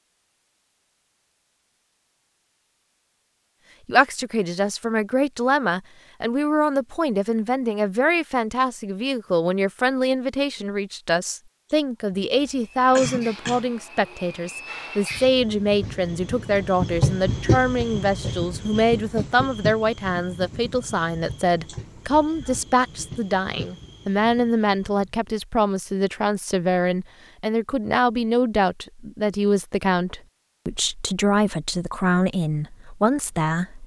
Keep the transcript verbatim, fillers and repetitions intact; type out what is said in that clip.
You extricated us from a great dilemma, and we were on the point of inventing a very fantastic vehicle when your friendly invitation reached us. Think of the eighty thousand applauding spectators, the sage matrons who took their daughters, and the charming vestals who made with the thumb of their white hands the fatal sign that said, "Come, dispatch the dying." The man in the mantle had kept his promise to the Transteverin, and there could now be no doubt that he was the Count. To drive her to the Crown Inn. Once there,